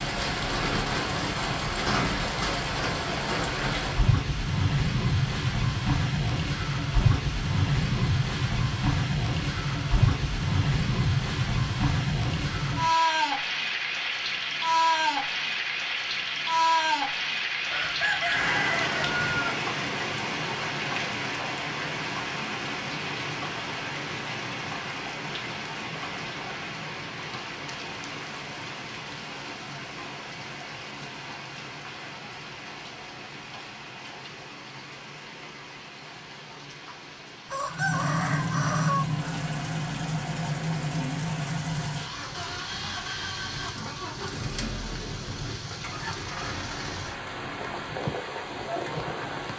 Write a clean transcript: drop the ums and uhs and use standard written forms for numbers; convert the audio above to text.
(no speech)